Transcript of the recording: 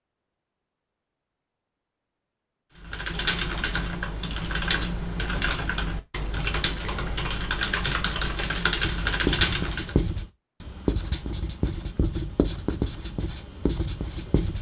(no speech)